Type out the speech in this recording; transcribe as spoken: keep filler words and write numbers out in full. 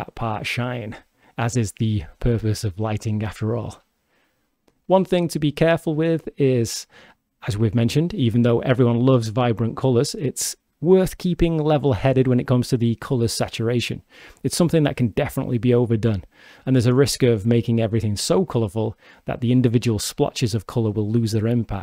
that part shine, as is the purpose of lighting after all. One thing to be careful with is, as we've mentioned, even though everyone loves vibrant colors, it's worth keeping level-headed when it comes to the color saturation. It's something that can definitely be overdone, and there's a risk of making everything so colorful that the individual splotches of color will lose their impact.